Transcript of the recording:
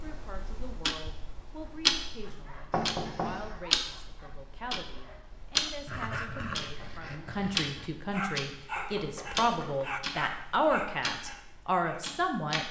where parts of the world will breed occasionally in wild ranges of the locality, and as cats are conveyed from country to country, it is probable that our cats are of somewhat